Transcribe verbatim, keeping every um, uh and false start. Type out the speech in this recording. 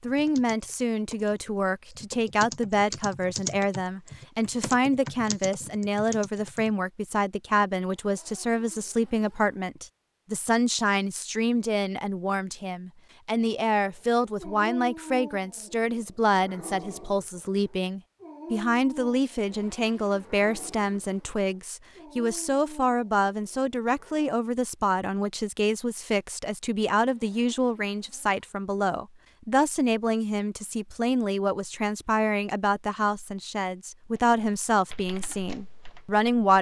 The ring meant soon to go to work, to take out the bed covers and air them, and to find the canvas and nail it over the framework beside the cabin which was to serve as a sleeping apartment. The sunshine streamed in and warmed him, and the air, filled with wine-like fragrance, stirred his blood and set his pulses leaping. Behind the leafage and tangle of bare stems and twigs, he was so far above and so directly over the spot on which his gaze was fixed as to be out of the usual range of sight from below, thus enabling him to see plainly what was transpiring about the house and sheds, without himself being seen. Running water